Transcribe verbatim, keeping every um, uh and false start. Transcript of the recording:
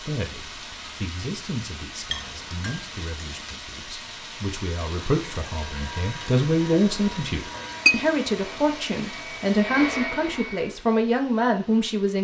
Nay, the existence of these skies amongst the revolutionary groups, which we are reproached for harbouring here, does away with all certitude. Inherited a fortune and a handsome country place from a young man whom she was